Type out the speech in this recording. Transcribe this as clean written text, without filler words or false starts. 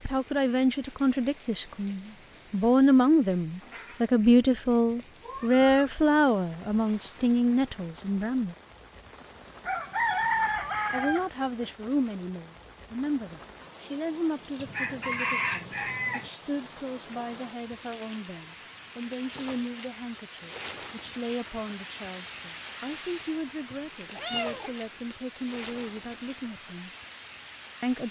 How could I venture to contradict this queen, born among them like a beautiful, rare flower among stinging nettles and brambles? I will not have this room any more, remember that. She led him up to the foot of the little cot, which stood close by the head of her own bed, and then she removed a handkerchief which lay upon the child's face. I think you would regret it if you were to let them take him away without looking at him. Frank